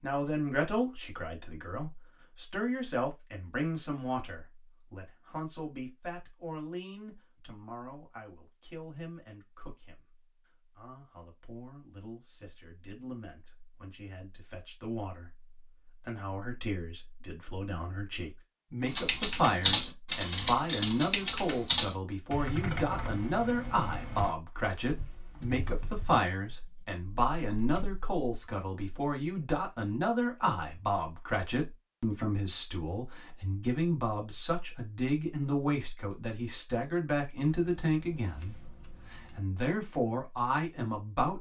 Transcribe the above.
"Now then, Gretel," she cried to the girl, "stir yourself and bring some water. Let Hansel be fat or lean, to morrow I will kill him and cook him." Ah, how the poor little sister did lament when she had to fetch the water, and how her tears did flow down her cheeks. Make up the fires, and buy another coal scuttle before you dot another I, Bob Cratchit. Make up the fires, and buy another coal scuttle before you dot another I, Bob Cratchit. From his stool, and giving Bob such a dig in the waistcoat that he staggered back into the tank again. And therefore I am about